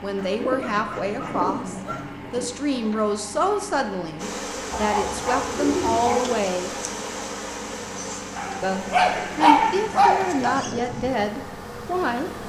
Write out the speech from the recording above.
When they were halfway across, the stream rose so suddenly that it swept them all away. And if they're not yet dead, why,